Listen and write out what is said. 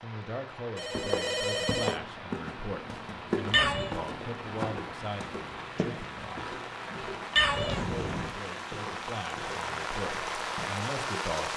In the dark hole of today, there's a flash and a report, and a muscle ball hit the wall beside the drinking closet. The dark hole of today, there's a flash and a report, and a musket ball